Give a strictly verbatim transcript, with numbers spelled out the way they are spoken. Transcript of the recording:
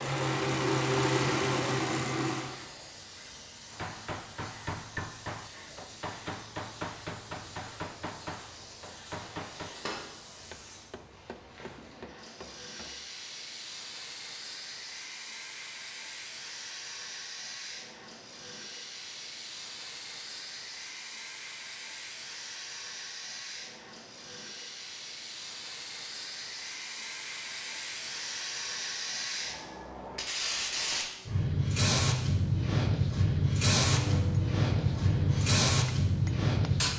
(no speech)